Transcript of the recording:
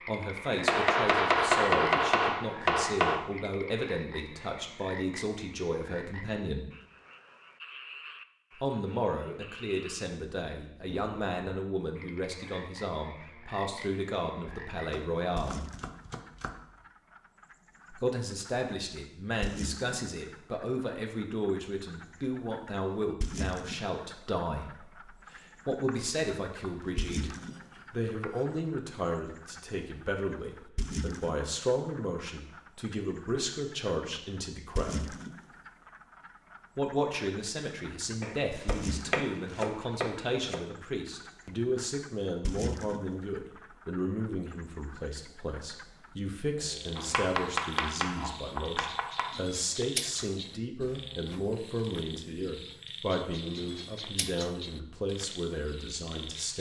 On her face were traces of sorrow that she could not conceal, although evidently touched by the exalted joy of her companion. On the morrow, a clear December day, a young man and a woman who rested on his arm passed through the garden of the Palais Royal. God has established it, man discusses it, but over every door is written, "Do what thou wilt, thou shalt die." What will be said if I kill Brigitte? They have only retired to take it better way, and by a stronger motion to give a brisker charge into the crowd. What watcher in the cemetery has seen death leave his tomb and hold consultation with a priest? Do a sick man more harm than good in removing him from place to place. You fix and establish the disease by motion, as stakes sink deeper and more firmly into the earth, by being moved up and down in the place where they are designed to stay.